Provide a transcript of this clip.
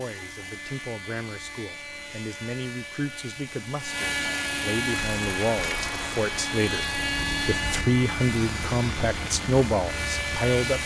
boys of the Tinkle Grammar School, and as many recruits as we could muster lay behind the walls of Fort Slater, with 300 compact snowballs piled up